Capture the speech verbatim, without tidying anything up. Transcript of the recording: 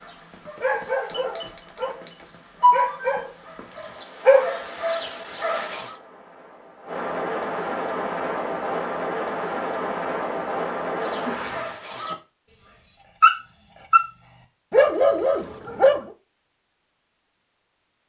(no speech)